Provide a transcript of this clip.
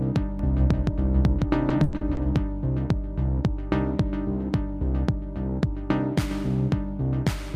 (no speech)